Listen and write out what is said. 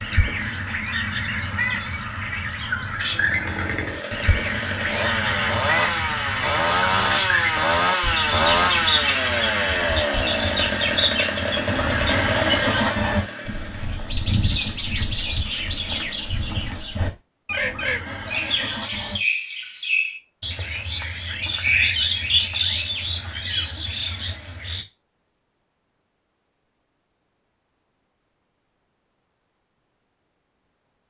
(no speech)